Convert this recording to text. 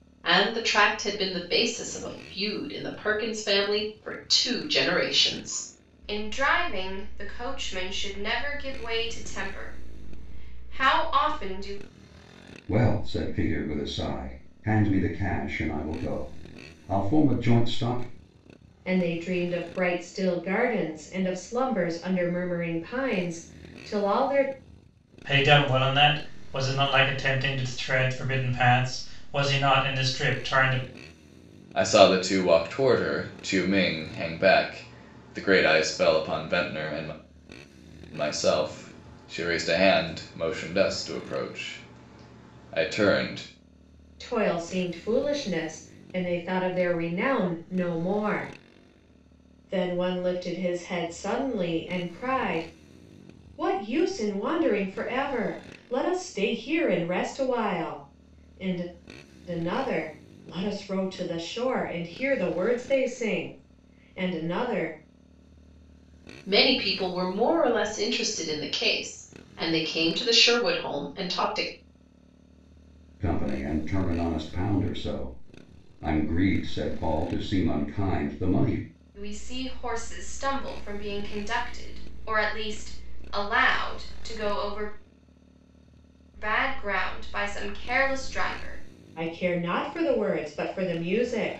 And the tract had been the basis of a feud in the Perkins family for 2 generations. In driving, the coachman should never give way to temper. How often do... Well, said Peter with a sigh, hand me the cash and I will go. I'll form a joint stock. And they dreamed of bright still gardens and of slumbers under murmuring pines, till all their... Had he done well in that? Was it not like attempting to tread forbidden paths? Was he not in this trip trying to... I saw the 2 walk toward her, Chu Ming hang back. The great eyes fell upon Ventnor and myself. She raised a hand, motioned us to approach. I turned. Toil seemed foolishness, and they thought of their renown no more. Then one lifted his head suddenly and cried, "What use in wandering forever? Let us stay here and rest a while." And another, "Let us row to the shore and hear the words they sing." And another... Many people were more or less interested in the case, and they came to the Sherwood home and talked to company and turned an honest £1 or so. I'm grieved, said Paul, to seem unkind. The money... We see horses stumble from being conducted, or at least allowed, to go over bad ground by some careless driver. I care not for the words, but for the music.